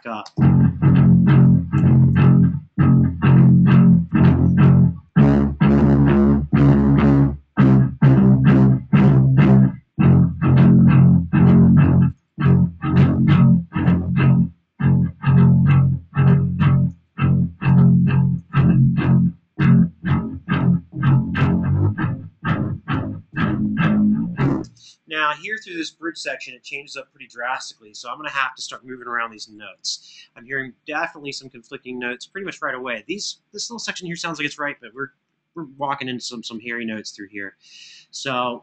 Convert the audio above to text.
got. Now here through this bridge section, it changes up pretty drastically, so I'm going to have to start moving around these notes. I'm hearing definitely some conflicting notes pretty much right away. This little section here sounds like it's right, but we're walking into some hairy notes through here. So